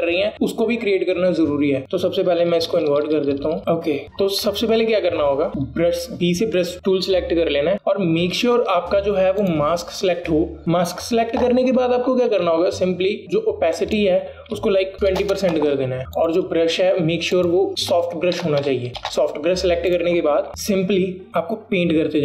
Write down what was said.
रही है उसको भी क्रिएट करना जरूरी है। तो सबसे पहले मैं इसको इन्वर्ट कर देता हूँ। ओके, तो सबसे पहले क्या करना होगा, ब्रश बी से ब्रश टूल सिलेक्ट कर लेना है और मेक श्योर आपका जो है वो मास्क सिलेक्ट हो। मास्क सिलेक्ट करने के बाद आपको क्या करना होगा, सिंपली जो ओपेसिटी है उसको लाइक 20% कर देना है और जो ब्रश है मेक श्योर वो सॉफ्ट ब्रश होना चाहिए। सॉफ्ट ब्रश सिलेक्ट करने के बाद सिंपली आपको पेंट करते